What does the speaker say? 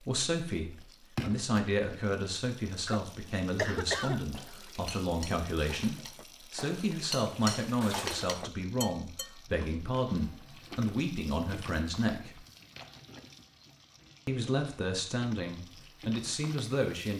was Sophie, and this idea occurred as Sophie herself became a little despondent after long calculation. Sophie herself might acknowledge herself to be wrong, begging pardon, and weeping on her friend's neck. He was left there standing, and it seemed as though she